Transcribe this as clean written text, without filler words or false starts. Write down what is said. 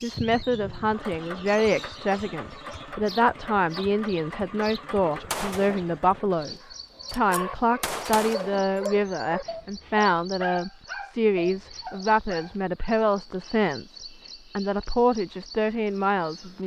This method of hunting was very extravagant, but at that time the Indians had no thought of preserving the buffaloes. Clark studied the river and found that a series of rapids made a perilous descent, and that a portage of 13 miles was